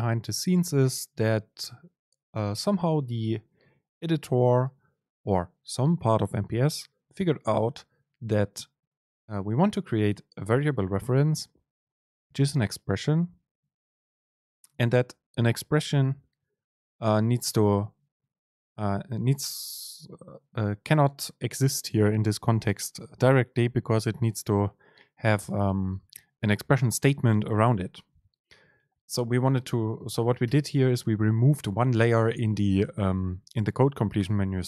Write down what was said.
behind the scenes is that somehow the editor or some part of MPS figured out that we want to create a variable reference, which is an expression, and that an expression cannot exist here in this context directly, because it needs to have an expression statement around it. So what we did here is we removed one layer in the code completion menu